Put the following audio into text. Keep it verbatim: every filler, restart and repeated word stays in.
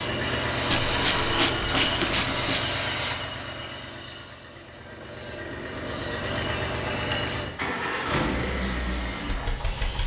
(no speech)